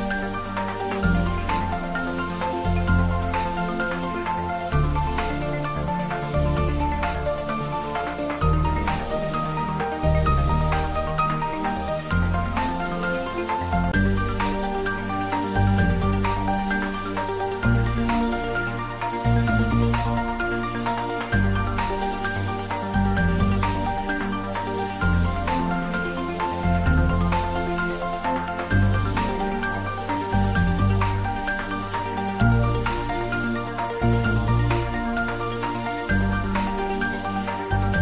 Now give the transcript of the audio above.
(no speech)